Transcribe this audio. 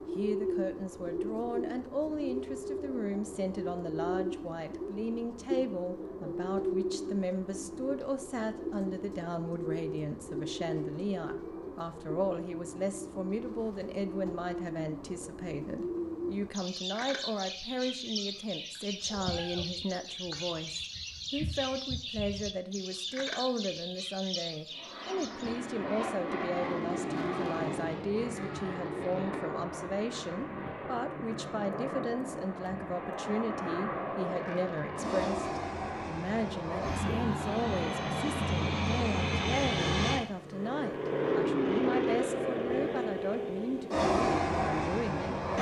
Here the curtains were drawn, and all the interest of the room centred on the large white gleaming table about which the members stood or sat under the downward radiance of a chandelier. After all, he was less formidable than Edwin might have anticipated. "You come tonight, or I perish in the attempt," said Charlie in his natural voice. He felt with pleasure that he was still older than the Sunday, and it pleased him also to be able thus to utilise ideas which he had formed from observation, but which by diffidence and lack of opportunity he had never expressed. Imagine that expense always persisting, day after day, night after night. I shall do my best for you, but I don't mean to. I'm doing it.